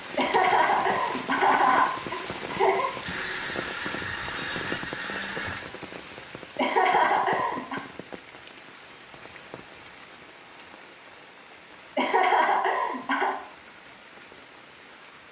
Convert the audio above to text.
(no speech)